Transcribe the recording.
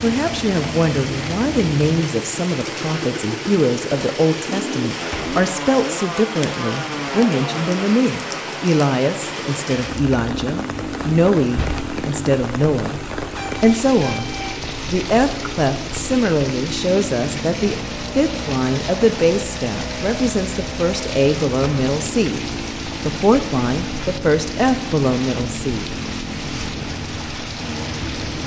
Perhaps you have wondered why the names of some of the prophets and heroes of the Old Testament are spelt so differently when mentioned in the New. Elias instead of Elijah, Noe instead of Noah, and so on. The F clef similarly shows us that the fifth line of the bass staff represents the first A below middle C, the fourth line the first F below middle C.